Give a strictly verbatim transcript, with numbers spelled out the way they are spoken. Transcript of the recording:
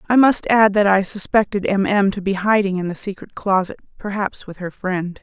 I must add that I suspected M M to be hiding in the secret closet, perhaps with her friend.